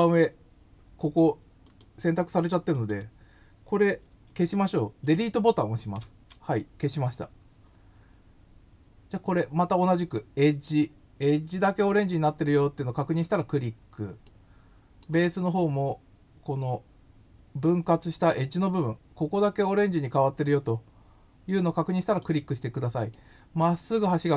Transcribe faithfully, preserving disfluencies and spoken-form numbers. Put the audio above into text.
上ここ選択されちゃってるので、これ消しましょう。デリートボタンを押します。はい、消しました。じゃあこれまた同じくエッジエッジだけオレンジになってるよっていうのを確認したらクリック。ベースの方もこの分割したエッジの部分、ここだけオレンジに変わってるよというのを確認したらクリックしてください。まっすぐ端が